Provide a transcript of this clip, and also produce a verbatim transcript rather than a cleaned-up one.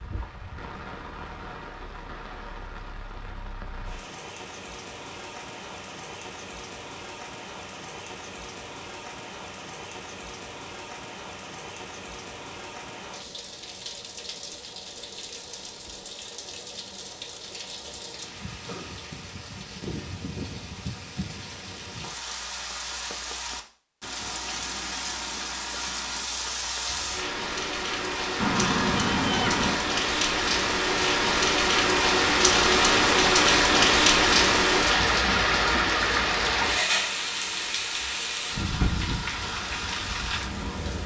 (no speech)